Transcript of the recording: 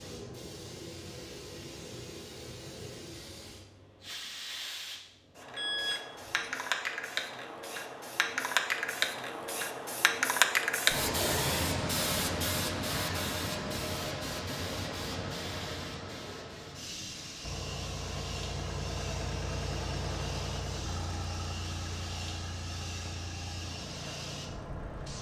(no speech)